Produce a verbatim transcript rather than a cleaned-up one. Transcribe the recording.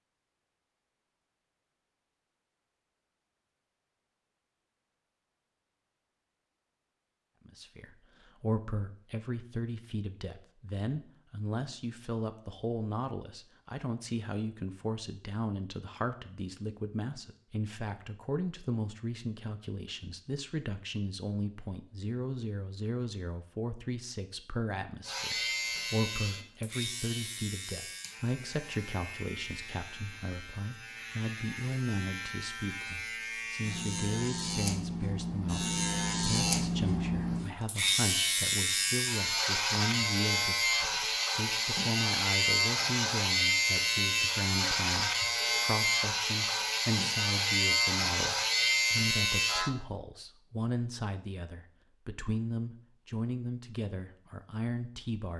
atmosphere, or per every thirty feet of depth. Then, unless you fill up the whole Nautilus, I don't see how you can force it down into the heart of these liquid masses. In fact, according to the most recent calculations, this reduction is only zero point zero zero zero zero four three six per atmosphere, or per every thirty feet of depth. I accept your calculations, Captain, I replied, and I'd be ill-mannered to dispute them, since your daily experience bears them out. But at this juncture, I have a hunch that we're still left with one real difficulty. Placed before my eyes a working drawing that shows the ground plan, cross-section, and side view of the Nautilus, made up of two hulls, one inside the other. Between them, joining them together, are iron T-bars